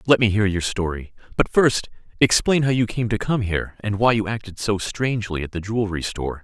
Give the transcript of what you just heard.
Let me hear your story. But first, explain how you came to come here and why you acted so strangely at the jewelry store.